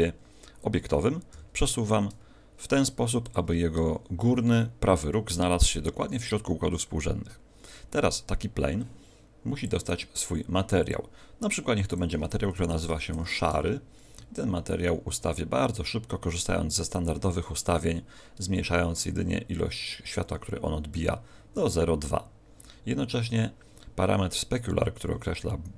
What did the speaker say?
obiektowym przesuwam w ten sposób, aby jego górny prawy róg znalazł się dokładnie w środku układów współrzędnych. Teraz taki plane musi dostać swój materiał. Na przykład niech to będzie materiał, który nazywa się szary. Ten materiał ustawię bardzo szybko, korzystając ze standardowych ustawień, zmniejszając jedynie ilość światła, które on odbija, do 0,2. Jednocześnie parametr specular, który określa